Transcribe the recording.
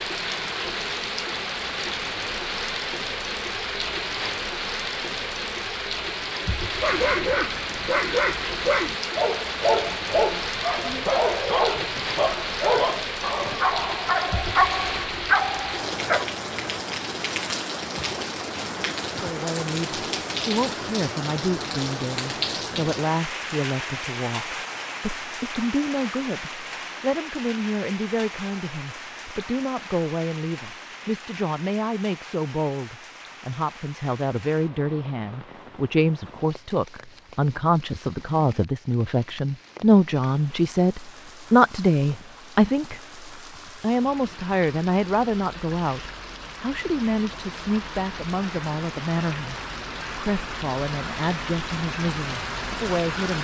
He won't care for my boots being dirty, so at last he elected to walk. It can do no good. Let him come in here and be very kind to him, but do not go away and leave him. Mr. John, may I make so bold?" And Hopkins held out a very dirty hand, which James of course took, unconscious of the cause of this new affection. "No, John," she said, "not today. I think I am almost tired, and I had rather not go out." How should he manage to sneak back among them all at the Manor House, crestfallen and abject in his misery? Away, hid him